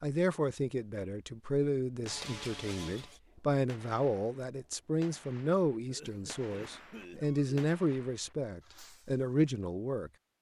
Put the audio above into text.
I therefore think it better to prelude this entertainment by an avowal that it springs from no Eastern source and is in every respect an original work.